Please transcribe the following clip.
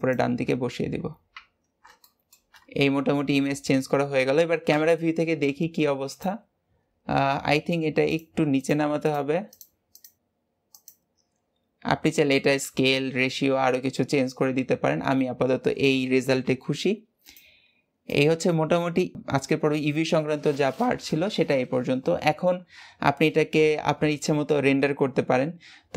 পুরো ডান দিকে বসিয়ে দিব। এই মোটামুটি ইমেজ চেঞ্জ করা হয়ে গেল। এবার ক্যামেরা ভিউ থেকে দেখি কি অবস্থা। আই থিঙ্ক এটা একটু নিচে নামাতে হবে। আপনি চাইলে এটা স্কেল, রেশিও আরও কিছু চেঞ্জ করে দিতে পারেন। আমি আপাতত এই রেজাল্টে খুশি। এই হচ্ছে মোটামুটি আজকের পর্বে ইভি সংক্রান্ত যা পার্ট ছিল সেটা এই পর্যন্ত। এখন আপনি এটাকে আপনার ইচ্ছা মতো রেন্ডার করতে পারেন।